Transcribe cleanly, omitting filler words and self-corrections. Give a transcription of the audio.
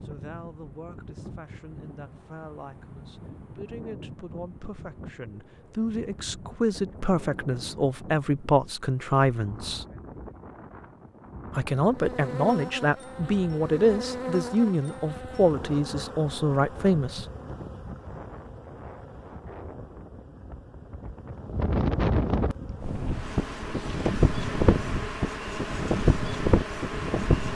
So thou the work is fashioned in that fair likeness, bidding it put on perfection through the exquisite perfectness of every part's contrivance. I cannot but acknowledge that, being what it is, this union of qualities is also right famous.